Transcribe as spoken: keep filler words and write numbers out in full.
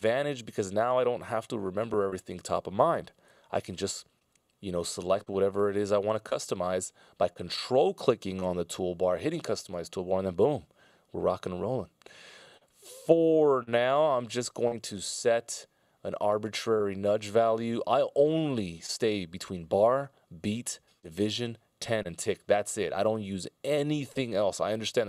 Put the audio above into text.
advantage because now I don't have to remember everything top of mind. I can just, you know, select whatever it is I want to customize by control clicking on the toolbar, hitting customize toolbar, and then boom, we're rocking and rolling. For now, I'm just going to set an arbitrary nudge value. I only stay between bar, beat, division, ten, and tick. That's it. I don't use anything else. I understand